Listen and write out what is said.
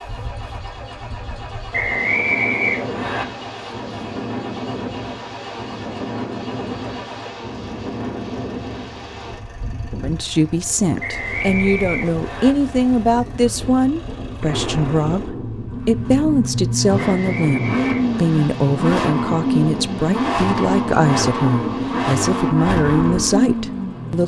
To be sent. And you don't know anything about this one? Questioned Rob. It balanced itself on the limb, leaning over and cocking its bright bead-like eyes at her, as if admiring the sight. The